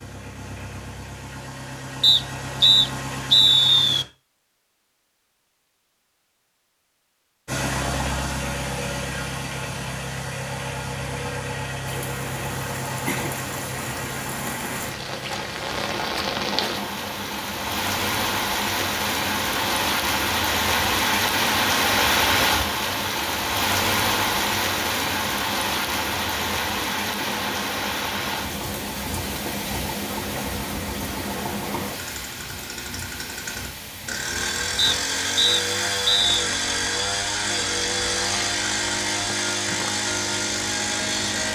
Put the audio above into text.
(no speech)